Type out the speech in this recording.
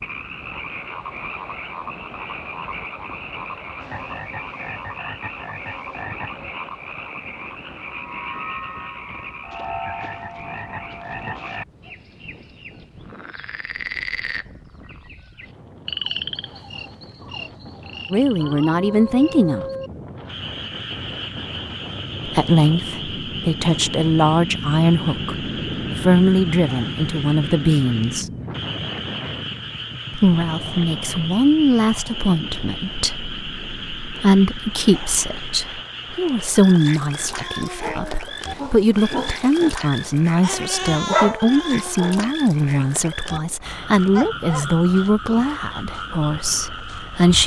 Really, we're not even thinking of. At length, they touched a large iron hook, firmly driven into one of the beams. Ralph makes one last appointment, and keeps it. He was so nice-looking, Philip, but you'd look 10 times nicer still if you'd only smile once or twice, and look as though you were glad, of course. And she